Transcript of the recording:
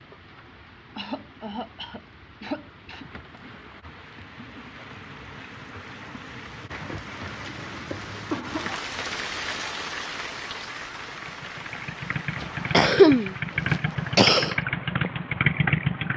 (no speech)